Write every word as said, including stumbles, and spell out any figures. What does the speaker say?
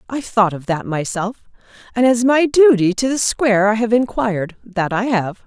I've thought of that myself, and as my duty to the square I have inquired, that I have.